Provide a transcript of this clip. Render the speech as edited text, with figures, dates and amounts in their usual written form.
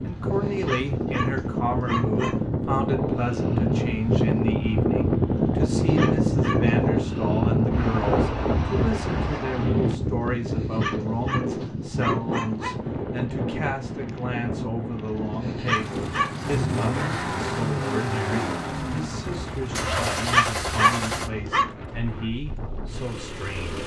and Cornélie, in her calmer mood, found it pleasant to change in the evening, to see Mrs. van der Staal and the girls, to listen to their little stories about the Romans' salons, and to cast a glance over the long table. His mother, so ordinary, his sisters shut into commonplace, and he, so strange.